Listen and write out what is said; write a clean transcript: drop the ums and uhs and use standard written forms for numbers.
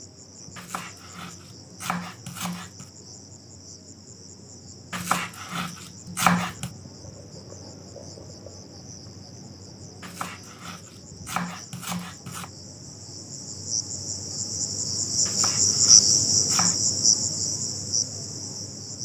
(no speech)